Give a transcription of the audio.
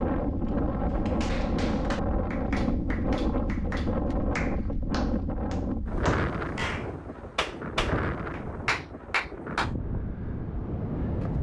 (no speech)